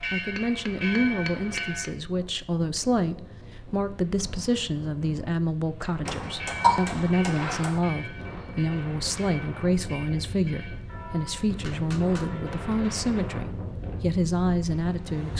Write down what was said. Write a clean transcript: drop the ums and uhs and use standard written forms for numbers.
I could mention innumerable instances which, although slight, mark the dispositions of these admirable cottagers. Benevolence and love. The younger was slight and graceful in his figure, and his features were molded with the finest symmetry, yet his eyes and attitude